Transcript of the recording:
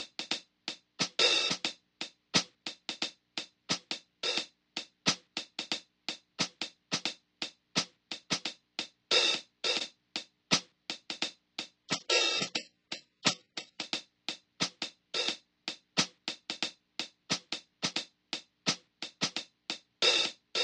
(no speech)